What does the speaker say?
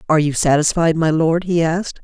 "Are you satisfied, my lord?" he asked.